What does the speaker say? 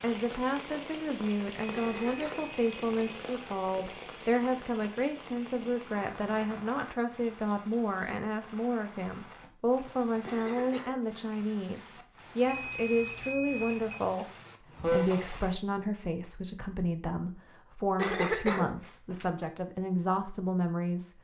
As the past has been reviewed and God's wonderful faithfulness recalled, there has come a great sense of regret that I have not trusted God more and asked more of Him, both for my family and the Chinese. Yes, it is truly wonderful. And the expression on her face which accompanied them formed for 2 months the subject of inexhaustible memories,